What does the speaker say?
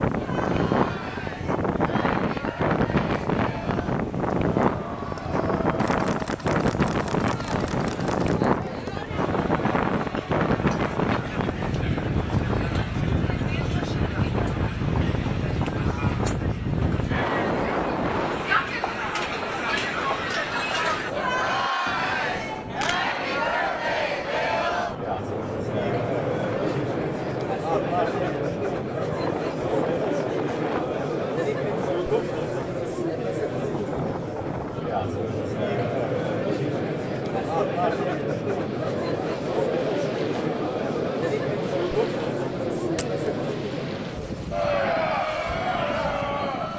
(no speech)